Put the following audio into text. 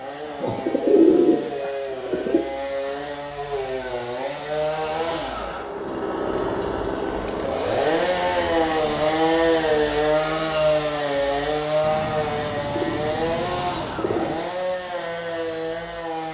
(no speech)